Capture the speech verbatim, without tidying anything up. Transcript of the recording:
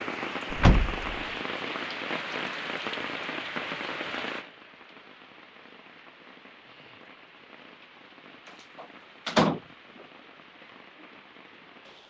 (no speech)